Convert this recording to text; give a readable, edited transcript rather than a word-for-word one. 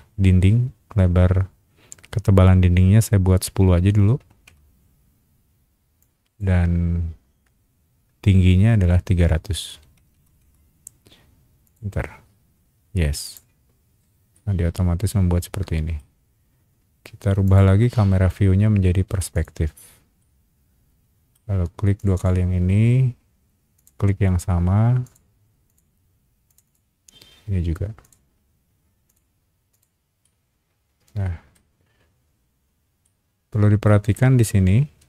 dinding, lebar ketebalan dindingnya saya buat 10 aja dulu. Dan tingginya adalah 300. Bentar. Yes. Nah, dia otomatis membuat seperti ini. Kita rubah lagi kamera view-nya menjadi perspektif. Lalu klik 2 kali yang ini, klik yang sama, ini juga. Nah, perlu diperhatikan di sini